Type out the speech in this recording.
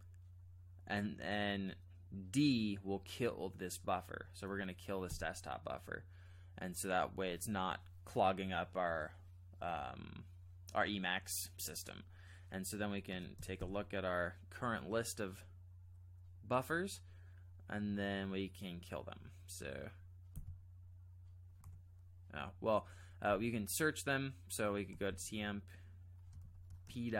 And then D will kill this buffer. So we're going to kill this desktop buffer. And so that way it's not clogging up our Emacs system. And so then we can take a look at our current list of buffers, and then we can kill them. So, you can search them. So we could go to temp p.d